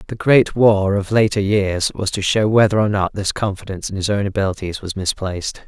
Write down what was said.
The Great War of later years was to show whether or not this confidence in his own abilities was misplaced.